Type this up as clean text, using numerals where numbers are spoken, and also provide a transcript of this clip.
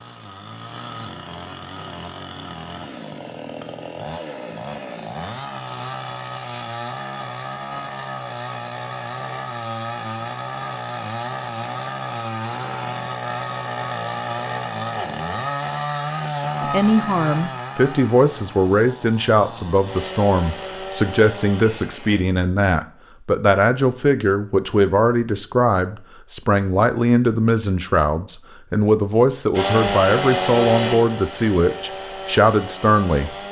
Any harm? 50 voices were raised in shouts above the storm, suggesting this expedient and that, but that agile figure, which we have already described, sprang lightly into the mizzen shrouds, and with a voice that was heard by every soul on board the Sea Witch, shouted sternly,